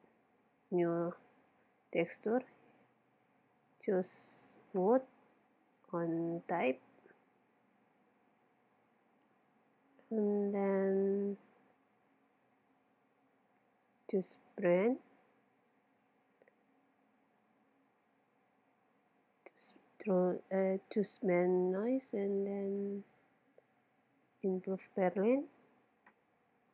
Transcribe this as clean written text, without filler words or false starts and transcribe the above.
new texture, choose wood on type, and then choose brand, choose band noise, and then improve Berlin.